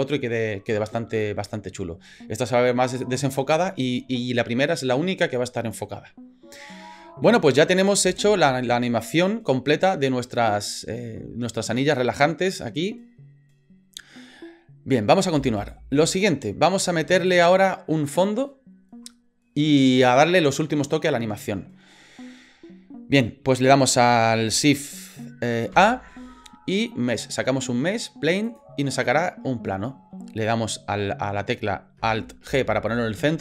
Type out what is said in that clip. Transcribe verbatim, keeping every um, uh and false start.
otro y quede, quede bastante, bastante chulo. Esta se va a ver más desenfocada y, y la primera es la única que va a estar enfocada. Bueno, pues ya tenemos hecho la, la animación completa de nuestras, eh, nuestras anillas relajantes aquí. Bien, vamos a continuar. Lo siguiente, vamos a meterle ahora un fondo y a darle los últimos toques a la animación. Bien, pues le damos al Shift eh, A y Mesh. Sacamos un Mesh, Plane y nos sacará un plano. Le damos al, a la tecla Alt G para ponerlo en el centro.